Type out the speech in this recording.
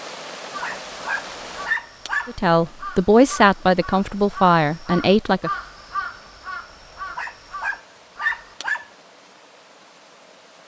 Hotel. The boys sat by the comfortable fire and ate like a